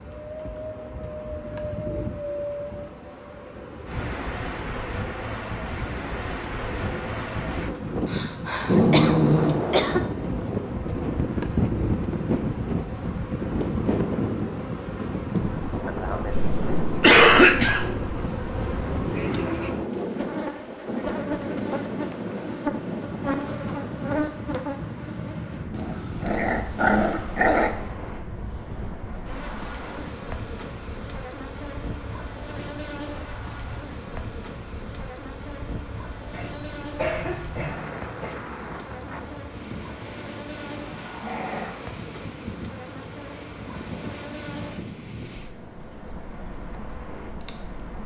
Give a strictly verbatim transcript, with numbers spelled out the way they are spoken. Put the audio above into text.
(no speech)